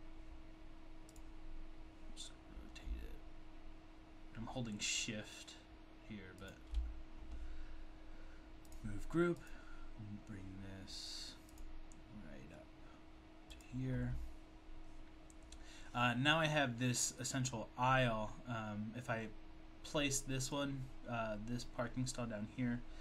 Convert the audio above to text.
Just rotate it. I'm holding shift here, but move group and bring this right up to here. Now I have this essential aisle. If I place this one, this parking stall down here,